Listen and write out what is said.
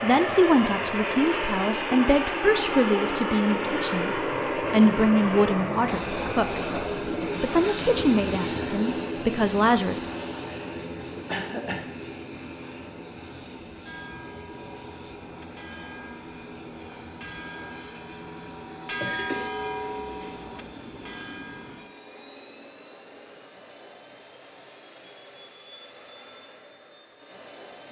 Then he went up to the king's palace and begged first for leave to be in the kitchen, and bring in wood and water to cook. But then the kitchen maid asked him, because Lazarus